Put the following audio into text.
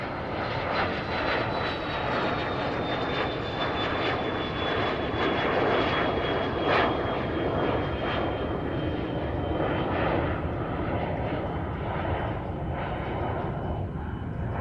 (no speech)